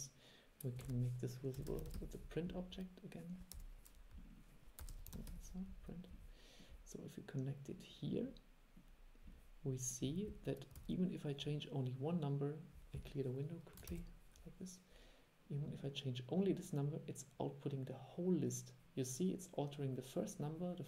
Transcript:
We can make this visible with the print object again. So print. So if we connect it here, we see that even if I change only one number, I clear the window quickly like this. Even if I change only this number, it's outputting the whole list. You see it's altering the first number, the